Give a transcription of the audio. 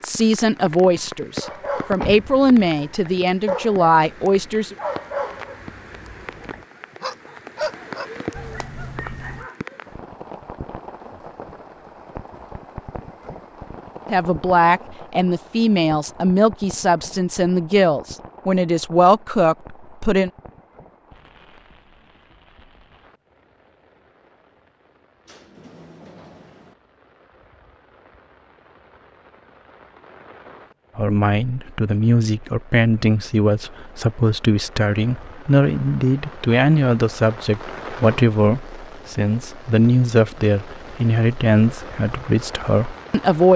season of oysters. From April and May to the end of July, oysters have a black and the females a milky substance in the gills. When it is well cooked, put in our mind to the music or painting she was supposed to be studying, nor indeed to any other subject whatever, since the news of their inheritance had reached her.